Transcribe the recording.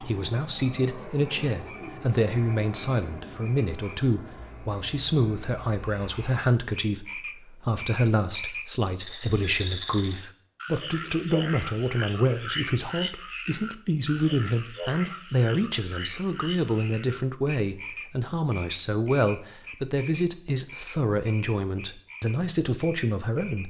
He was now seated in a chair, and there he remained silent for a minute or two, while she smoothed her eyebrows with her handkerchief, after her last slight ebullition of grief. "But it don't matter what a man wears if his heart isn't easy within him." And they are each of them so agreeable in their different way, and harmonize so well, that their visit is thorough enjoyment. It's a nice little fortune of her own,